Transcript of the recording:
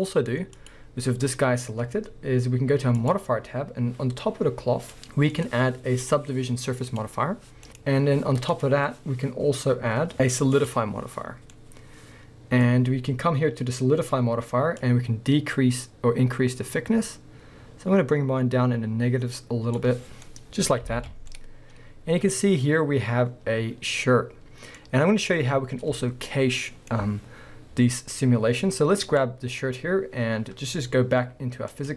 also do is with this guy selected is we can go to our modifier tab, and on the top of the cloth we can add a subdivision surface modifier, and then on top of that we can also add a solidify modifier. And we can come here to the solidify modifier and we can decrease or increase the thickness. So I'm going to bring mine down in the negatives a little bit, just like that. And you can see here we have a shirt, and I'm going to show you how we can also cache these simulations. So let's grab the shirt here and just go back into our physics